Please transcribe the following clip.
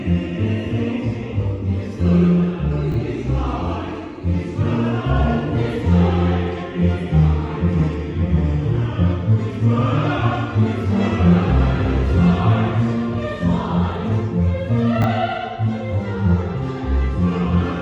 (no speech)